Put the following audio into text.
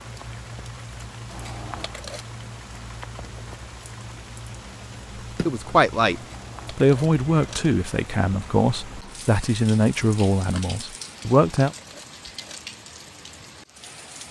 It was quite light. They avoid work too if they can, of course. That is in the nature of all animals. Worked out.